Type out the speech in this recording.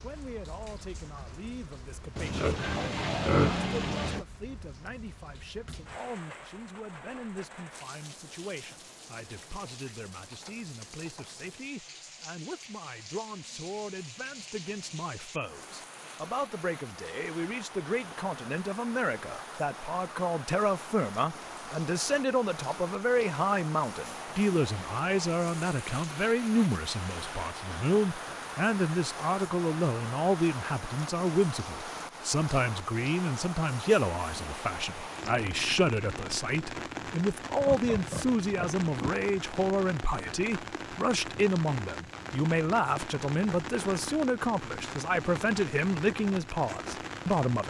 When we had all taken our leave of this capacious stood just a fleet of 95 ships of all nations who had been in this confined situation. I deposited their majesties in a place of safety, and with my drawn sword advanced against my foes. About the break of day, we reached the great continent of America, that part called Terra Firma, and descended on the top of a very high mountain. Dealers in eyes are on that account very numerous in most parts of the moon, and in this article alone all the inhabitants are whimsical. Sometimes green and sometimes yellow eyes are the fashion. I shuddered at the sight, and with all the enthusiasm of rage, horror, and piety, rushed in among them. You may laugh, gentlemen, but this was soon accomplished, as I prevented him licking his paws. Bottom of